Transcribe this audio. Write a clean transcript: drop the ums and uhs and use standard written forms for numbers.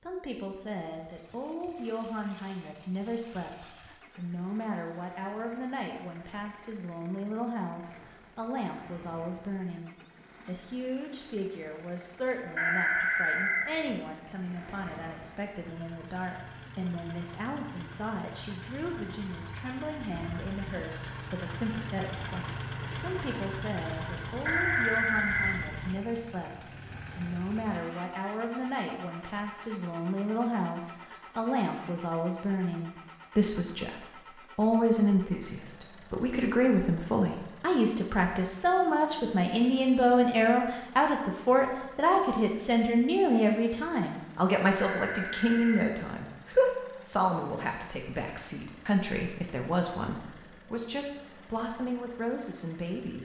Some people said that old Johann Heinrich never slept, for no matter what hour of the night one passed his lonely little house, a lamp was always burning. The huge figure was certainly enough to frighten anyone coming upon it unexpectedly in the dark. And when Miss Allison saw it, she drew Virginia's trembling hand into hers with a sympathetic clasp. Some people said that old Johann Heinrich never slept, for no matter what hour of the night one passed his lonely little house, a lamp was always burning. This was Jeff, always an enthusiast, but we could agree with him fully. I used to practice so much with my Indian bow and arrow out at the fort that I could hit center nearly every time. I'll get myself elected king in no time. Solomon will have to take a back seat. Country, if there was one, was just blossoming with roses and babies.